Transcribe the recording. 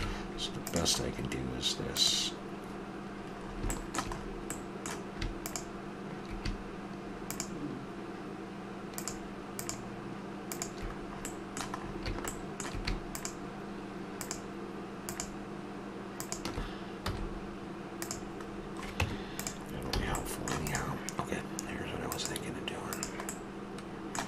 So the best I can do is this. That'll be helpful anyhow. Okay, here's what I was thinking of doing.